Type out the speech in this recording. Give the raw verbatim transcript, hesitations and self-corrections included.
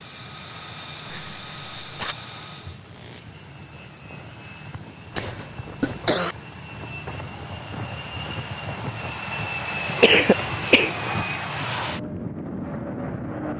(no speech)